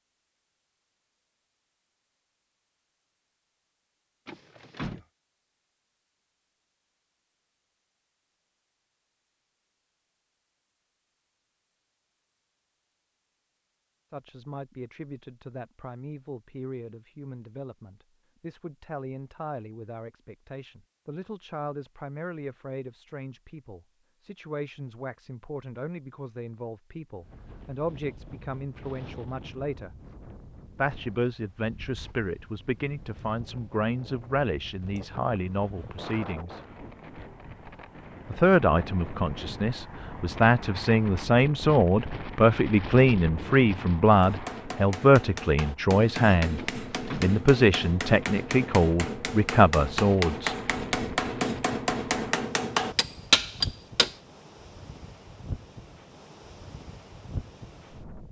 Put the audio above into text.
such as might be attributed to that primeval period of human development, this would tally entirely with our expectation. The little child is primarily afraid of strange people. Situations wax important only because they involve people, and objects become influential much later. Bathsheba's adventurous spirit was beginning to find some grains of relish in these highly novel proceedings. The third item of consciousness was that of seeing the same sword, perfectly clean and free from blood, held vertically in Troy's hand, in the position technically called recover swords.